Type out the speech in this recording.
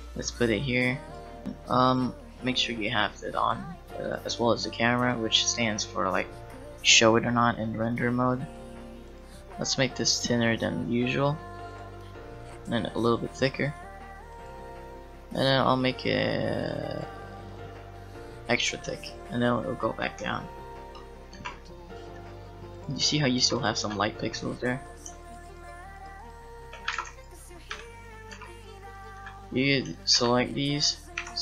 let's put it here. Make sure you have it on, as well as the camera, which stands for like show it or not in render mode. Let's make this thinner than usual, and a little bit thicker, and then I'll make it extra thick, and then it'll go back down. You see how you still have some light pixels there? You select these,